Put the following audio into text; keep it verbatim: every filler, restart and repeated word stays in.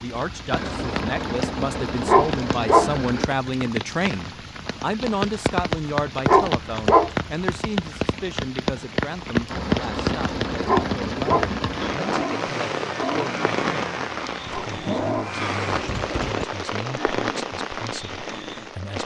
The Archduchess's necklace must have been stolen by someone traveling in the train. I've been on to Scotland Yard by telephone, and there seems a suspicion because at Grantham, last stop in London.